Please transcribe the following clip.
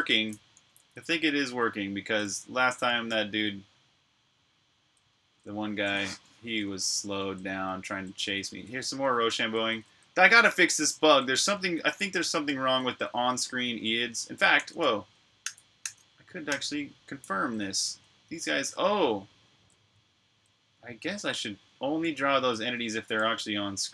working. I think it is working because last time that dude, the one guy, he was slowed down trying to chase me. Here's some more Rochambeauing. I gotta fix this bug. There's something, I think there's something wrong with the on-screen EIDs. In fact, whoa, I could actually confirm this. These guys, oh, I guess I should only draw those entities if they're actually on screen.